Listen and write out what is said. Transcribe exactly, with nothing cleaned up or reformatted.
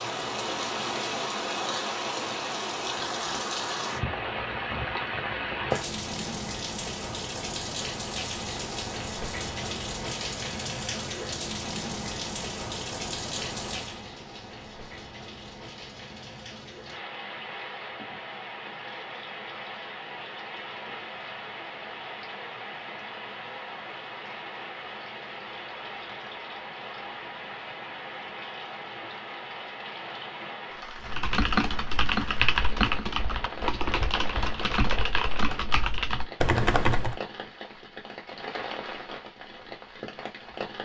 (no speech)